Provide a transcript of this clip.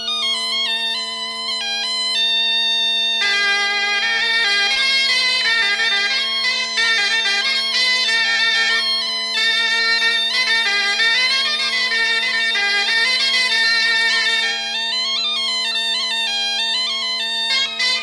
(no speech)